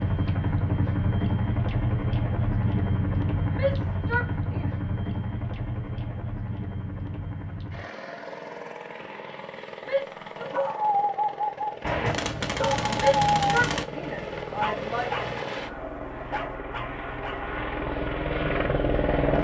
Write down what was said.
I'd like